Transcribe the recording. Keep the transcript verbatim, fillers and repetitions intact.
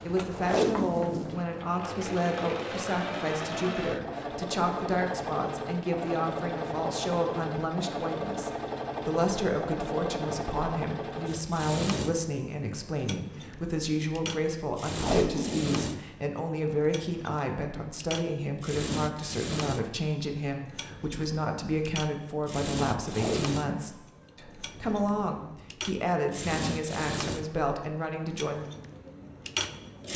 It was the fashion of old, when an ox was led out for sacrifice to Jupiter, to chalk the dark spots, and give the offering a false show of unblemished whiteness. The lustre of good fortune was upon him; he was smiling, listening, and explaining, with his usual graceful, unpretentious ease, and only a very keen eye bent on studying him could have marked a certain amount of change in him which was not to be accounted for by the lapse of eighteen months. "Come along," he added, snatching his axe from his belt, and running to join